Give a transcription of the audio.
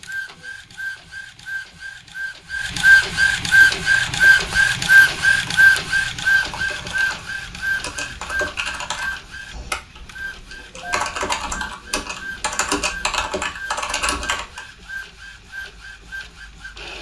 (no speech)